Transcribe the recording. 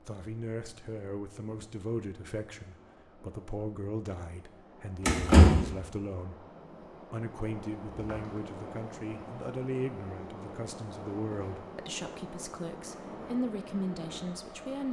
Safi nursed her with the most devoted affection, but the poor girl died, and the girl was left alone. Unacquainted with the language of the country and utterly ignorant of the customs of the world. The shopkeeper's clerks and the recommendations which we are